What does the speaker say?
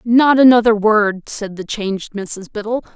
"Not another word," said the changed Mrs. Biddle.